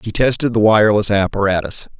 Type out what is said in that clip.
He tested the wireless apparatus.